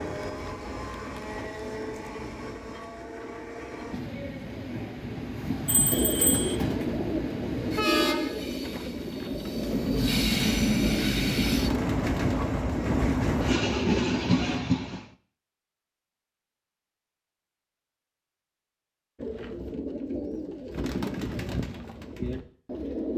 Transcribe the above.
(no speech)